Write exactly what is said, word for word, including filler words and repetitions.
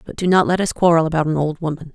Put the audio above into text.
But do not let us quarrel about an old woman.